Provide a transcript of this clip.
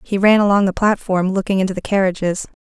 He ran along the platform looking into the carriages.